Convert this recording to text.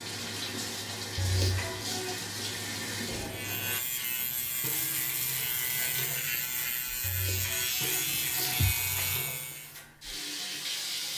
(no speech)